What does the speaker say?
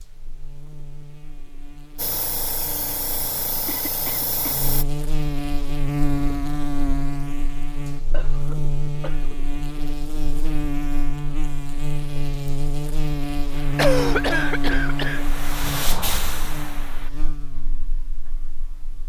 (no speech)